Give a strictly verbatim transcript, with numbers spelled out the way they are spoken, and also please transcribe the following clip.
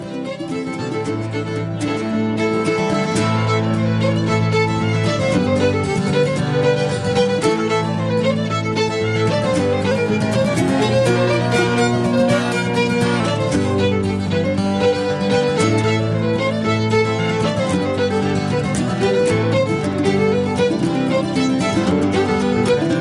(no speech)